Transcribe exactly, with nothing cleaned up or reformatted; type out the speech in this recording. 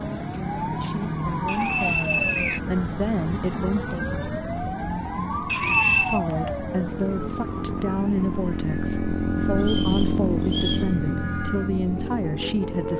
after the sheep were warm fed, and then it went down, followed, as though sucked down in a vortex. Fold on fold it descended, till the entire sheet had descended.